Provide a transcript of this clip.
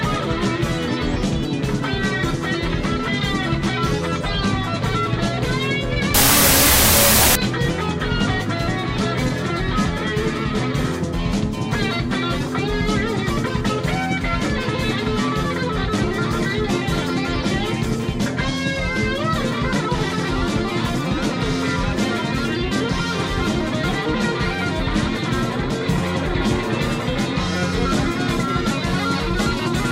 (no speech)